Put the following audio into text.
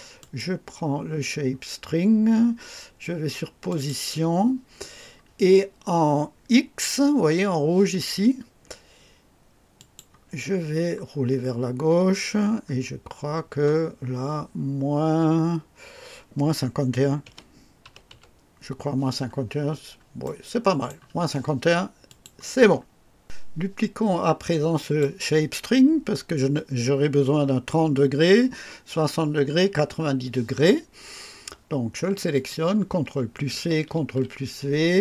Je prends le shape string, je vais sur position et en X, vous voyez en rouge ici, je vais rouler vers la gauche et je crois que là, moins 51. Je crois moins 51, bon, c'est pas mal. Moins 51, c'est bon. Dupliquons à présent ce shape string parce que j'aurai besoin d'un 30 degrés, 60 degrés, 90 degrés. Donc je le sélectionne, CTRL plus C, CTRL plus V.